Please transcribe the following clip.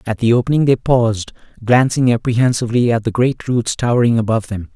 At the opening they paused, glancing apprehensively at the great roots towering above them.